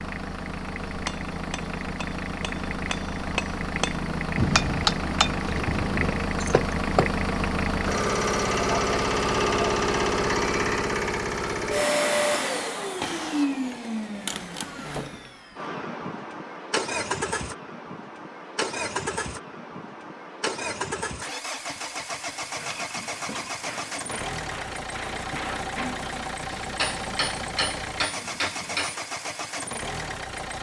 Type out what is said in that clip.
(no speech)